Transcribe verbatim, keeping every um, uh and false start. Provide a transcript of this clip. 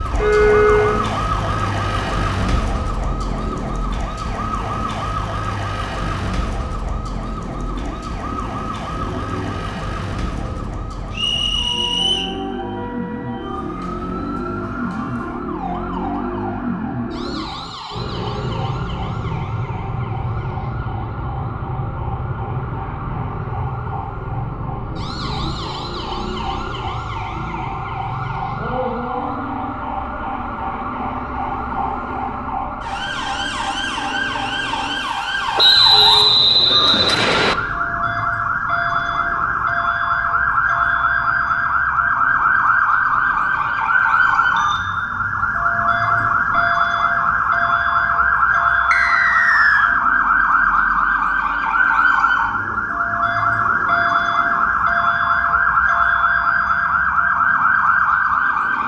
(no speech)